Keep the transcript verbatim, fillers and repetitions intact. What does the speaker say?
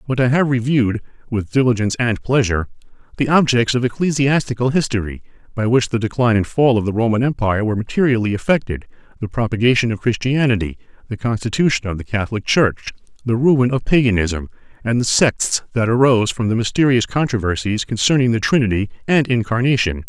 but I have reviewed, with diligence and pleasure, the objects of ecclesiastical history, by which the decline and fall of the Roman Empire were materially affected, the propagation of Christianity, the constitution of the Catholic Church, the ruin of paganism, and the sects that arose from the mysterious controversies concerning the Trinity and Incarnation.